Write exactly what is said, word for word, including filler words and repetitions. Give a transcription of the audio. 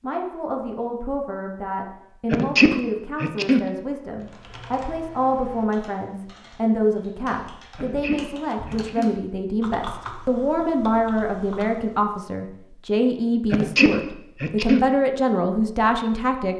Mindful of the old proverb that in a multitude of counselors there is wisdom, I place all before my friends, and those of the cat, that they may select which remedy they deem best. The warm admirer of the American officer, J E B Stuart, the Confederate general whose dashing tactics